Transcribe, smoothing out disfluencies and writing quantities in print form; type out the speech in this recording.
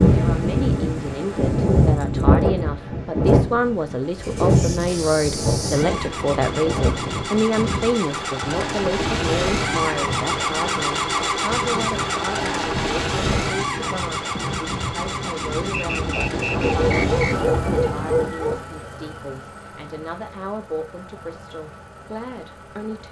There are many inns in England that are tidy enough, but this one was a little off the main road, selected for that reason, and the uncleanness was not the least of Mary's fire at that Cardinal. Cardinal had a and another hour brought them to Bristol. Glad, only